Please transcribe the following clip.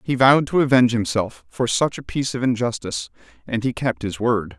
He vowed to avenge himself for such a piece of injustice, and he kept his word.